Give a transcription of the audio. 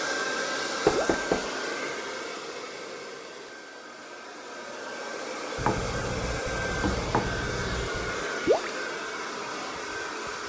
(no speech)